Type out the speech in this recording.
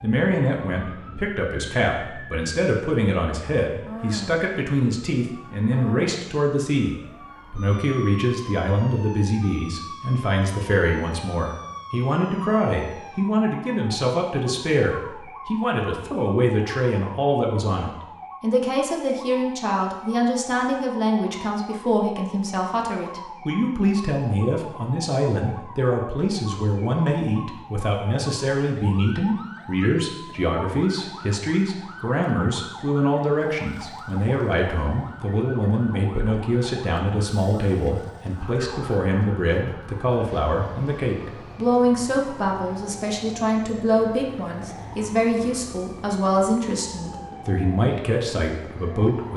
The marionette went, picked up his cap, but instead of putting it on his head, he stuck it between his teeth and then raced toward the sea. Pinocchio reaches the island of the busy bees and finds the fairy once more. He wanted to cry. He wanted to give himself up to despair. He wanted to throw away the tray and all that was on it. In the case of the hearing child, the understanding of language comes before he can himself utter it. Will you please tell me if, on this island, there are places where one may eat without necessarily being eaten? Readers, geographies, histories, grammars flew in all directions. When they arrived home, the little woman made Pinocchio sit down at a small table and placed before him the bread, the cauliflower, and the cake. Blowing soap bubbles, especially trying to blow big ones, is very useful as well as interesting. There he might catch sight of a boat